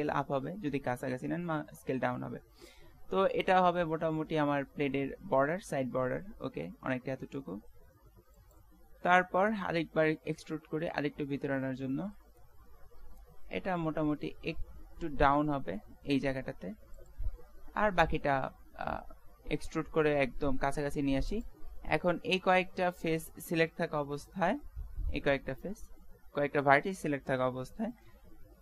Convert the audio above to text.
Scale up হবে, যদি কাছাকাছি নেন স্কেল ডাউন হবে। তো এটা হবে মোটামুটি আমার প্লেটের বর্ডার, সাইড বর্ডার। ওকে, অনেকটা এতটুকু। তারপর আরেকবার এক্সট্রুড করে আরেকটু ভিতরে আনার জন্য এটা মোটামুটি একটু ডাউন হবে এই জায়গাটাতে, আর বাকিটা এক্সট্রুড করে একদম কাছাকাছি নিয়ে আসি। এখন এই কয়েকটা ফেস সিলেক্ট থাকা অবস্থায়, এই কয়েকটা ফেস, কয়েকটা ভার্টিস সিলেক্ট থাকা অবস্থায়